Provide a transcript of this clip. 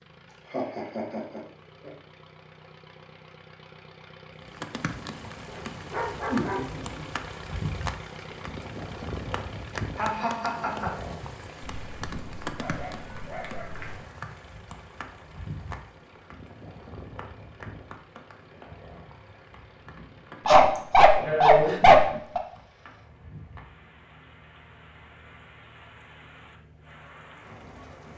(no speech)